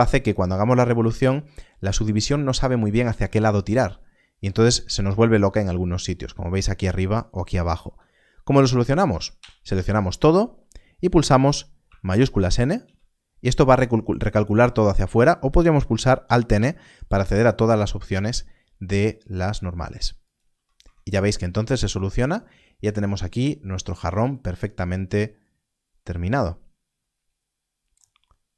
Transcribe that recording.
hace que cuando hagamos la revolución, la subdivisión no sabe muy bien hacia qué lado tirar. Y entonces se nos vuelve loca en algunos sitios, como veis aquí arriba o aquí abajo. ¿Cómo lo solucionamos? Seleccionamos todo y pulsamos mayúsculas N. Y esto va a recalcular todo hacia afuera, o podríamos pulsar Alt N para acceder a todas las opciones de las normales. Y ya veis que entonces se soluciona y ya tenemos aquí nuestro jarrón perfectamente terminado.